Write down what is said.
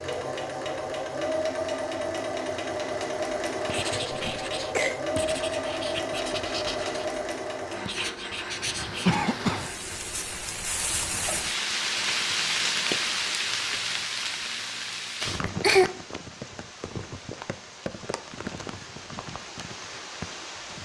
(no speech)